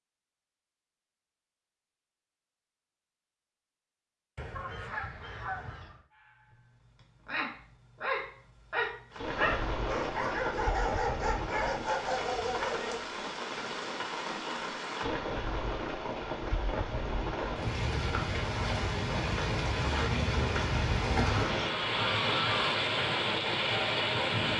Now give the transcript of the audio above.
(no speech)